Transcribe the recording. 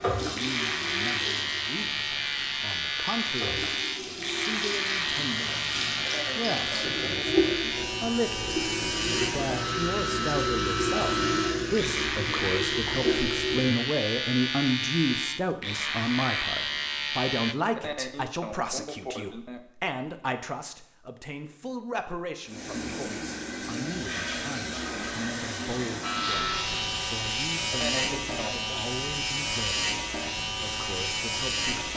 Being never weak. On the contrary, singularly tender. Yes, of course. A little. But you're stouter yourself. This, of course, would help to explain away any undue stoutness on my part. If I don't like it, I shall prosecute you. And, I trust, obtain full reparation from the police. I knew it in time to make a bold stroke, so I used the method that I always employ. This, of course, would help to